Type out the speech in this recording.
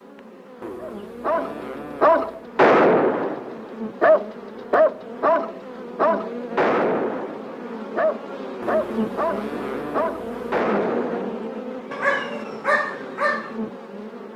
(no speech)